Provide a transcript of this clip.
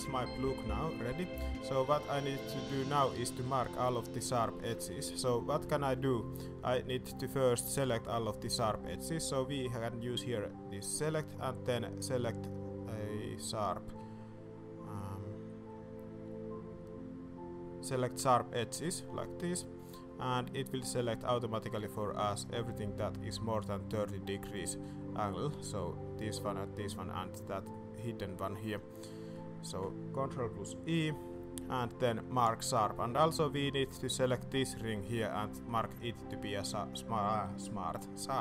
my look now ready. So what I need to do now is to mark all of the sharp edges. So what can I do? I need to first select all of the sharp edges. So we can use here this select and then select a sharp select sharp edges like this, and it will select automatically for us everything that is more than 30 degrees angle. So this one and that hidden one here. So Ctrl+E and then mark sharp, and also we need to select this ring here and mark it to be a smart sharp.